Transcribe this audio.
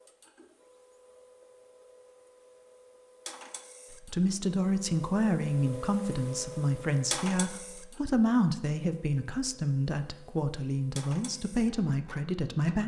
To Mr. Dorrit's inquiring in confidence of my friends here what amount they have been accustomed at quarterly intervals to pay to my credit at my bank,